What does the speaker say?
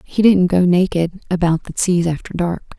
He didn't go naked about the seas after dark.